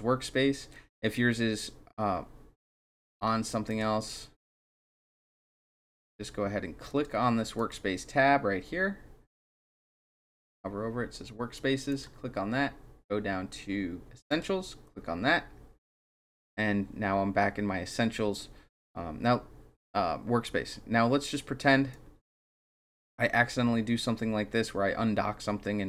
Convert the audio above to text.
workspace. If yours is on something else, just go ahead and click on this workspace tab right here. Hover over it, it says workspaces, click on that, go down to essentials, click on that, and now I'm back in my essentials workspace. Now let's just pretend I accidentally do something like this where I undock something